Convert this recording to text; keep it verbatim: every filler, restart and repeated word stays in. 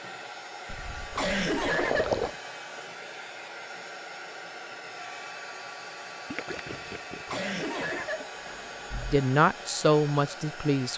Did not so much displeased